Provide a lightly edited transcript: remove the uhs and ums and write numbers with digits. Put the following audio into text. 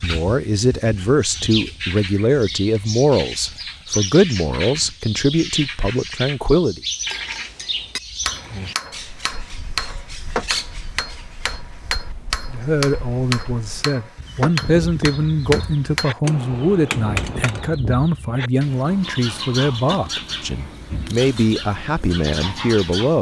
nor is it adverse to regularity of morals, for good morals contribute to public tranquility. I heard all that was said. One peasant even got into Pahom's wood at night and cut down 5 young lime trees for their bark. May be a happy man here below.